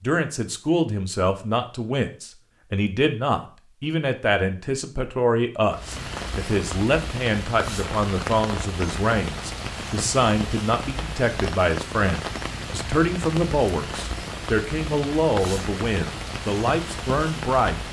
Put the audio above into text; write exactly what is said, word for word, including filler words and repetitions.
Durrance had schooled himself not to wince, and he did not, even at that anticipatory us. If his left hand tightened upon the thongs of his reins, his sign could not be detected by his friend. As turning from the bulwarks, there came a lull of the wind. The lights burned bright,